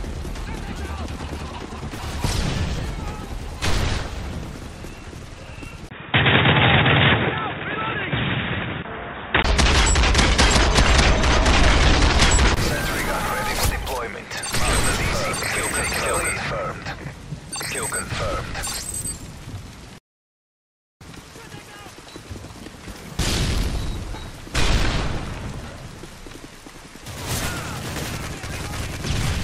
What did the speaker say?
(no speech)